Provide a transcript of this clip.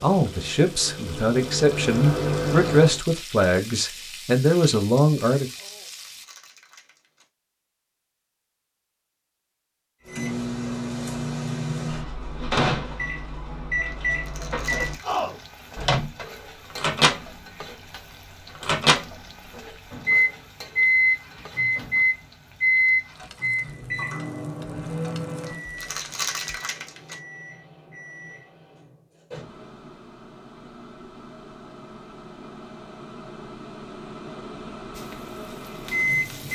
All the ships, without exception, were dressed with flags, and there was a long article.